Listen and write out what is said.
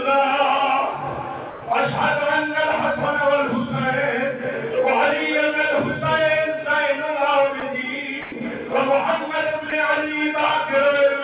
(no speech)